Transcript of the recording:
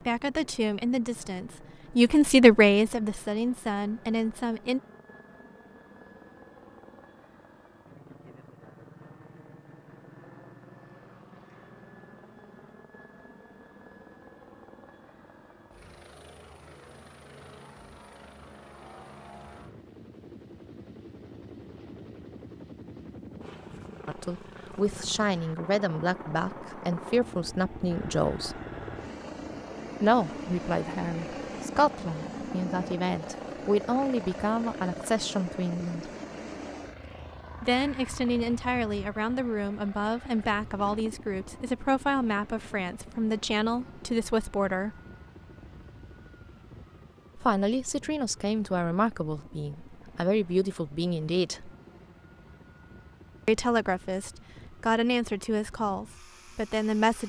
Back at the tomb in the distance, you can see the rays of the setting sun, and in some with shining red and black back and fearful snapping jaws. No, replied Harry. Scotland, in that event, will only become an accession to England. Then, extending entirely around the room above and back of all these groups, is a profile map of France from the Channel to the Swiss border. Finally, Citrinus came to a remarkable being. A very beautiful being indeed. A telegraphist got an answer to his calls, but then the message